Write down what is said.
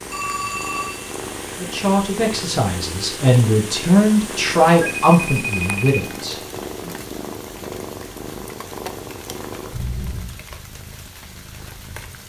The chart of exercises, and returned triumphantly with it.